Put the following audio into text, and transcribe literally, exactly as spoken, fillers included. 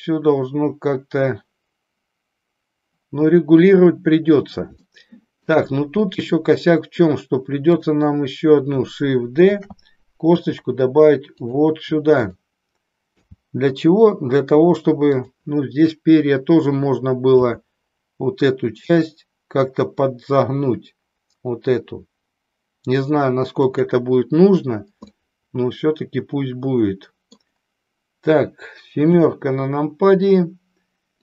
все должно как-то, ну, регулировать придется. Так, ну тут еще косяк в чем, что придется нам еще одну Shift-D косточку добавить вот сюда. Для чего? Для того, чтобы, ну, здесь перья тоже можно было вот эту часть как-то подзагнуть. Вот эту. Не знаю, насколько это будет нужно, но все-таки пусть будет. Так, семерка на нампаде.